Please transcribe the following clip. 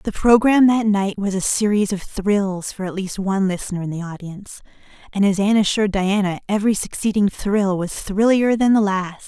The program that night was a series of thrills for at least one listener in the audience, and as Anne assured Diana, every succeeding thrill was thrillier than the last.